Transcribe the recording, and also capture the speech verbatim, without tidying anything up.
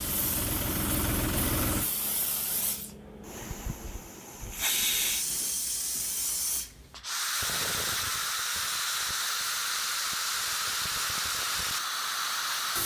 (no speech)